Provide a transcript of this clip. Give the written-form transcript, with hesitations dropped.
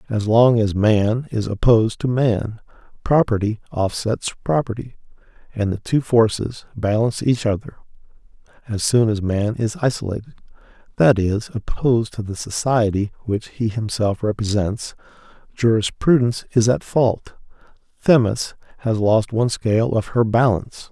As long as man is opposed to man, property offsets property, and the two forces balance each other. As soon as man is isolated, that is, opposed to the society which he himself represents, jurisprudence is at fault. Themis has lost one scale of her balance.